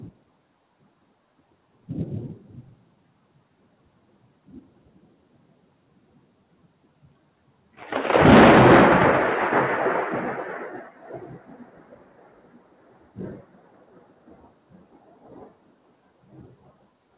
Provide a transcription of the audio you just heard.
(no speech)